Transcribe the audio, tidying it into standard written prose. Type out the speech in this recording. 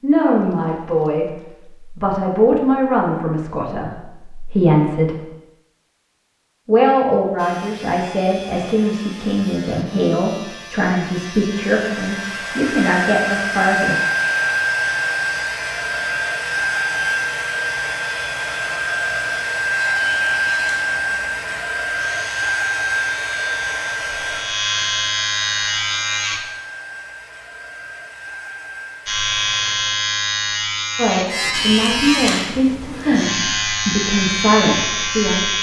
"No, my boy, but I bought my run from a squatter," he answered. "Well, old Rogers," I said, as soon as he came within hail, trying to speak cheerfully, "you cannot get much farther." But the nightingale ceased to sing and became silent,